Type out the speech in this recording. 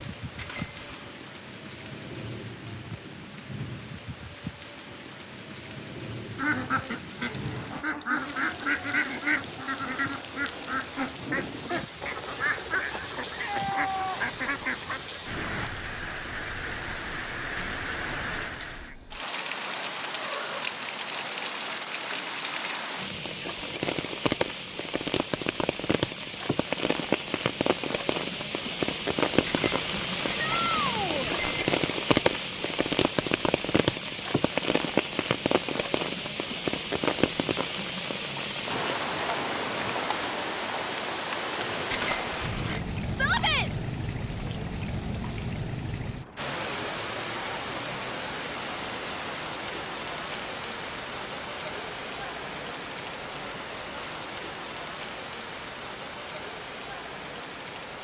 (no speech)